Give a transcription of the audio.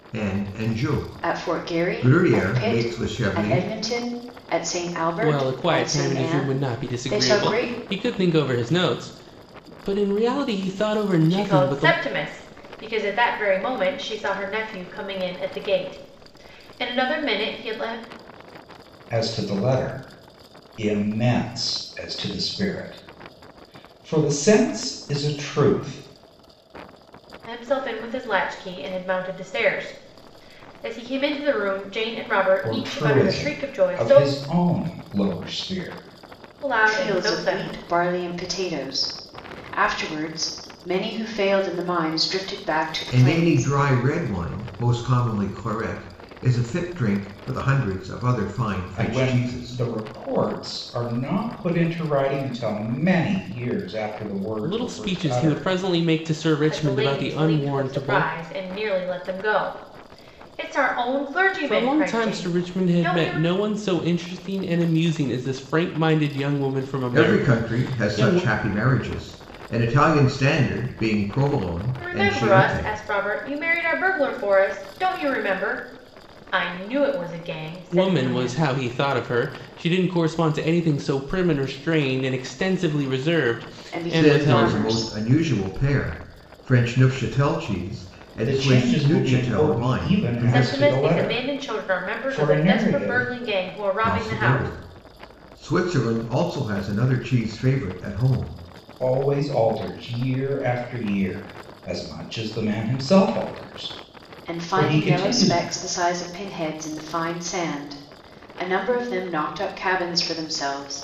and Joux. At Fort Garry, Gruyère makes with Chablis. At Edmonton, at St. Albert, well, a quiet time in his room would not be disagreeable. He could think over his notes, but in reality he thought over nothing. She called Septimus, because at that very moment she saw her nephew coming in at the gate. In another minute he had left. As to the letter, immense as to the spirit. For the sense is a truth. Had himself in with his latchkey and had mounted the stairs. As he came into the room, Jane and Robert each uttered a shriek of joy. Of his own lower sphere. Fields of wheat, barley, and potatoes. Afterwards, many who failed in the mines drifted back to the plains. And any dry red wine, most commonly claret, is a fit drink for the hundreds of other fine French cheeses. The reports are not put into writing until many years after the words. Little speeches he would presently make to Sir Richmond about the unwarrantable. And nearly let them go. It's our own clergyman. For a long time, Sir Richmond had met no one so interesting and amusing as this frank-minded young woman from America. Every country has such happy marriages. An Italian standard being provolone and Remember us, asked Robert. You married our burglar for us. Don't you remember? I knew it was a gang. Woman was how he thought of her. She didn't correspond to anything so prim and restrained and extensively reserved. And was the most unusual pair. French Neufchâtel cheese and Swiss Neuchâtel wine. Septimus and the abandoned children are members of a desperate burgling gang who are robbing the house. Switzerland also has another cheese favorite at home. Always alters year after year, as much as the man himself alters. And finding yellow specks the size of pinheads in the fine sand, a number of them knocked up cabins for themselves